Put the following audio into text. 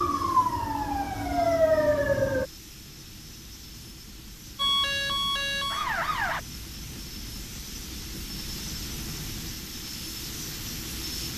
(no speech)